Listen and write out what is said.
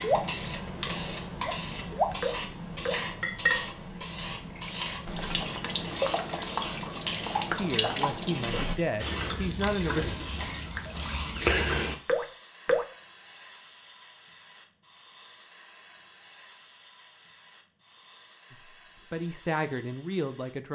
Here, lest he might be dead. He's not in a very... But he staggered and reeled like a